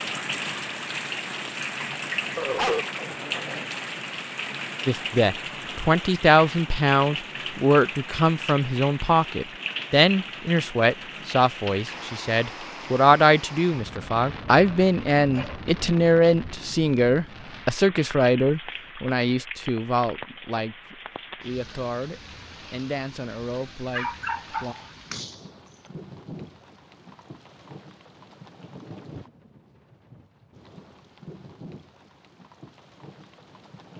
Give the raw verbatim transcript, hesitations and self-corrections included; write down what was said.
This bet. twenty thousand pounds were to come from his own pocket. Then, in her sweat, soft voice, she said, "What ought I to do, Mister Fogg?" "I've been an itinerant singer, a circus rider, when I used to vault like leotard and dance on a rope like..."